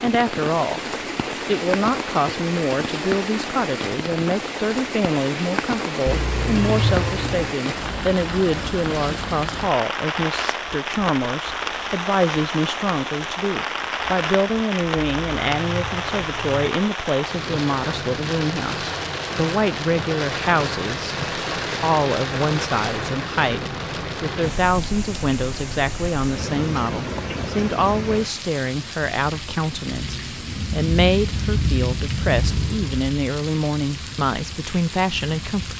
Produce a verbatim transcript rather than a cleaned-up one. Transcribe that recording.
And after all, it will not cost me more to build these cottages and make thirty families more comfortable and more self-respecting than it would to enlarge Cross Hall, as Mister Chalmers advises me strongly to do, by building a new wing and adding a conservatory in the place of the modest little room house. The white regular houses, all of one size and height, with their thousands of windows exactly on the same model, seemed always staring her out of countenance, and made her feel depressed even in the early morning. Compromise between fashion and comfort.